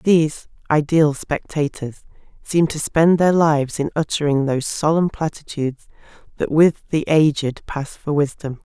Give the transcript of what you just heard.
These ideal spectators seem to spend their lives in uttering those solemn platitudes that with the aged pass for wisdom.